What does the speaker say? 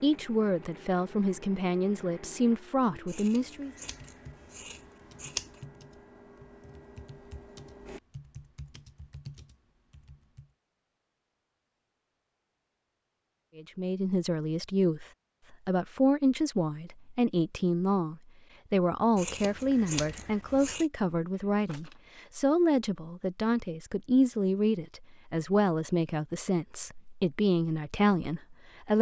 Each word that fell from his companion's lips seemed fraught with the mysteries. Made in his earliest youth, about 4 inches wide and 18 long. They were all carefully numbered and closely covered with writing, so legible that Dantes could easily read it, as well as make out the sense, it being in Italian.